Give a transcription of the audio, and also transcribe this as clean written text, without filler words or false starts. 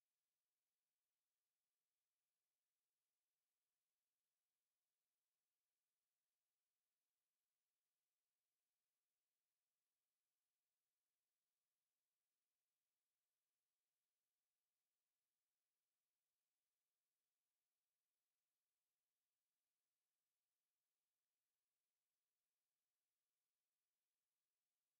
(no speech)